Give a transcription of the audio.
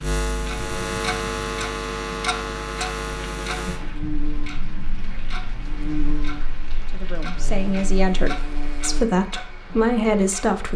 To the room, saying as he entered, "As for that, my head is stuffed with